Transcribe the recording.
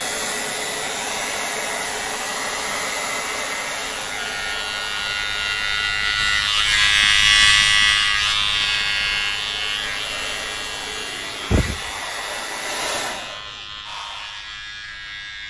(no speech)